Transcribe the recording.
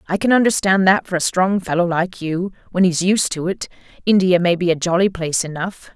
I can understand that for a strong fellow like you, when he's used to it. India may be a jolly place enough,